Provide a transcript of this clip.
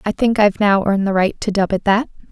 I think I've now earned the right to dub it that.